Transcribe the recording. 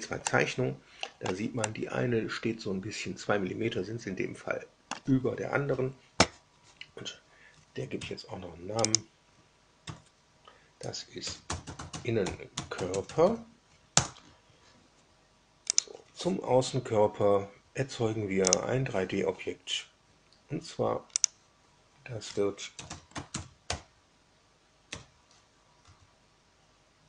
zwei Zeichnungen. Da sieht man, die eine steht so ein bisschen, 2 mm sind es in dem Fall, über der anderen. Und der gebe ich jetzt auch noch einen Namen. Das ist Innenkörper. So, zum Außenkörper erzeugen wir ein 3D-Objekt. Und zwar, das wird